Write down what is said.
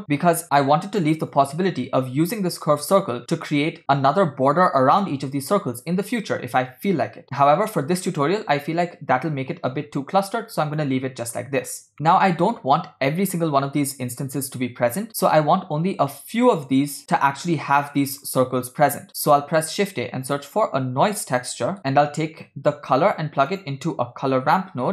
because I wanted to leave the possibility of using this curved circle to create another border around each of these circles in the future if I feel like it. However, for this tutorial, I feel like that'll make it a bit too clustered, so I'm going to leave it just like this. Now, I don't want every single one of these instances to be present, so I want only a few of these to actually have these circles present. So I'll press Shift A and search for a noise texture, and I'll take the color and plug it into a color ramp node.